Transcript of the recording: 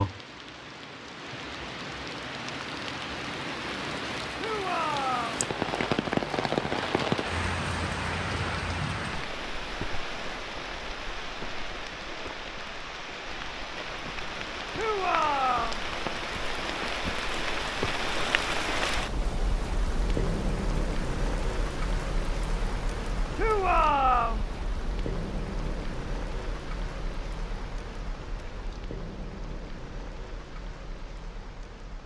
(no speech)